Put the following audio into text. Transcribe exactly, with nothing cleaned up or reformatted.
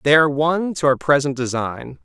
They are one to our present design.